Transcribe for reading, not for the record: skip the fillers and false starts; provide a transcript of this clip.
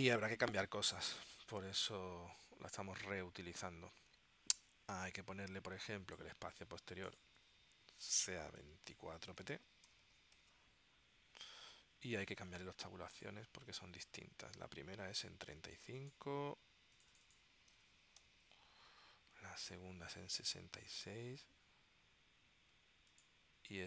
y habrá que cambiar cosas, por eso la estamos reutilizando. Hay que ponerle, por ejemplo, que el espacio posterior sea 24 pt y hay que cambiar las tabulaciones porque son distintas. La primera es en 35, la segunda es en 66 y